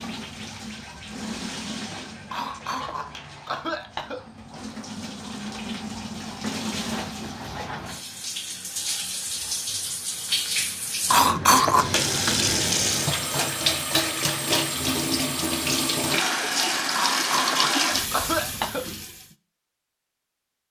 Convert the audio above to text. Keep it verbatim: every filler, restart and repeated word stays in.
(no speech)